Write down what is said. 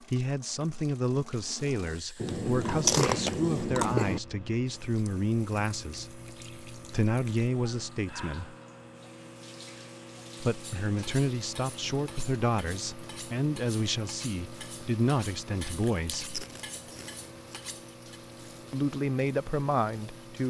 He had something of the look of sailors who were accustomed to screw up their eyes to gaze through marine glasses. Thénardier was a statesman. But her maternity stopped short with her daughters, and, as we shall see, did not extend to boys. Absolutely made up her mind to